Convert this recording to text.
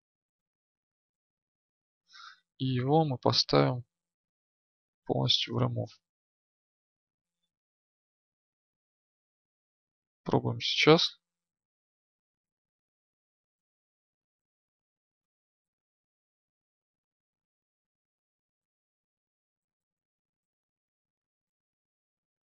И его мы поставим полностью в remove. Пробуем сейчас.